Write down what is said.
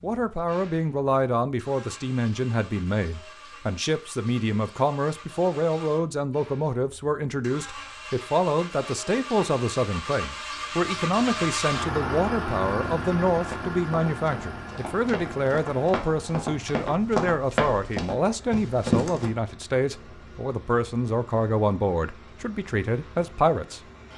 water power being relied on before the steam engine had been made, and ships the medium of commerce before railroads and locomotives were introduced, it followed that the staples of the Southern Plains were economically sent to the water power of the North to be manufactured. It further declared that all persons who should under their authority molest any vessel of the United States, or the persons or cargo on board, should be treated as pirates.